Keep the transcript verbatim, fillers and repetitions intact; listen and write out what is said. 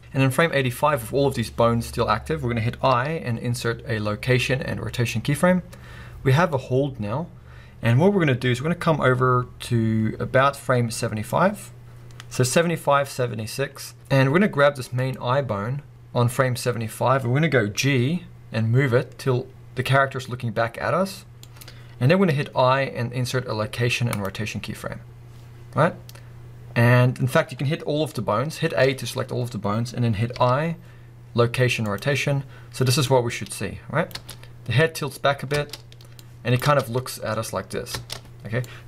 And in frame eighty-five, with all of these bones still active, we're going to hit I and insert a location and rotation keyframe. We have a hold now. And what we're going to do is we're going to come over to about frame seventy-five. So seventy-five, seventy-six. And we're going to grab this main eye bone on frame seventy-five. And we're going to go G and move it till the character is looking back at us. And then we're going to hit I and insert a location and rotation keyframe. Right? And in fact, you can hit all of the bones. Hit A to select all of the bones, and then hit I, location, rotation. So this is what we should see, right? The head tilts back a bit, and it kind of looks at us like this. Okay.